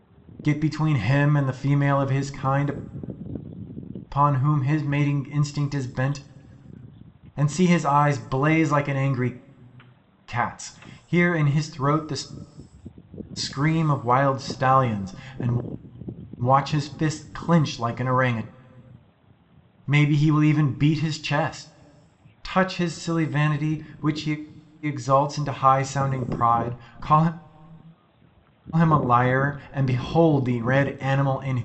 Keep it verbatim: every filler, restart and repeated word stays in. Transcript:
get between him and the female of his kind upon whom his mating instinct is bent, and see his eyes blaze like an angry cat's, hear in his throat the scream of wild stallions, and watch his fist clench like an orangutan. Maybe he will even beat his chest, touch his silly vanity, which he exalts into high-sounding pride, call him, call him a liar, and behold the red animal in